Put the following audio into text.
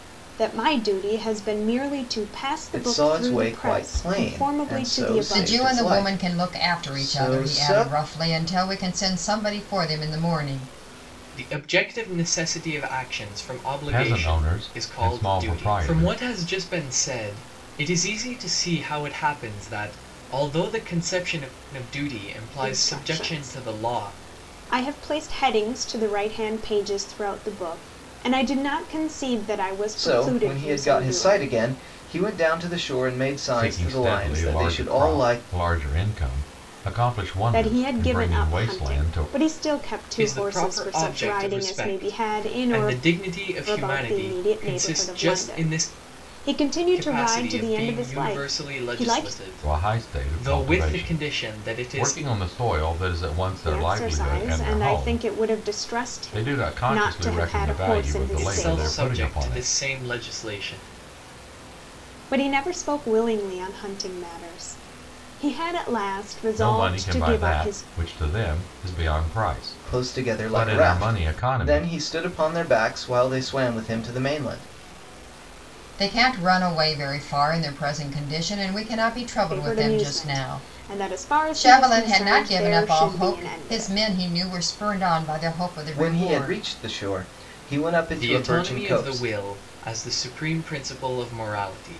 that my duty has been merely to pass the book through the press conformably to the above. The Jew and the woman can look after each other, he added roughly, until we can send somebody for them in the morning. The objective necessity of actions from obligation is called duty. From what has just been said, it is easy to see how it happens that, although the conception of duty implies subjection to the law, I have placed headings to the right-hand pages throughout the book, and I did not conceive that I was precluded. So, when he had got his sight again, he went down to the shore and made signs to the lions that they should all lie. Larger income, accomplish wonders that he had given up hunting, but he still kept 2 horses for such riding as may be had in or about the immediate neighborhood of London. He continued to ride to the end of his life. He liked to a high state of though with the condition that it is working on the soil that is at once their livelihood and their home. I think it would have distressed him they do not consciously reckon the value of the labor they're putting upon it. This same legislation. But he never spoke willingly on hunting matters. He had at last resolved to give up his which to them is beyond price. Close together like a raft. Money economy. Then he stood upon their backs while they swam with him to the mainland. They can't run away very far in their present condition, and we cannot be troubled with them just now. And that as far as Chauvelin had not given up all hope. His men, he knew, were spurred on by their hope of the reward. When he had reached the shore, he went up into a birchen copse. The autonomy of the will as the supreme principle of morality.